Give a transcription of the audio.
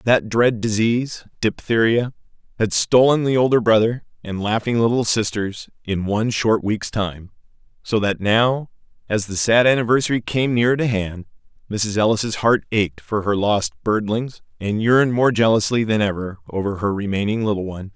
That dread disease, diphtheria, had stolen the older brother and laughing little sisters in one short week's time, so that now, as the sad anniversary came nearer to hand, Mrs. Ellis's heart ached for her lost birdlings and yearned more jealously than ever over her remaining little one.